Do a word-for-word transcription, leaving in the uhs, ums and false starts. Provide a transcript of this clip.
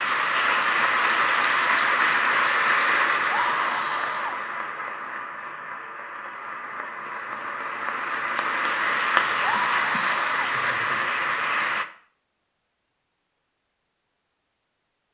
(no speech)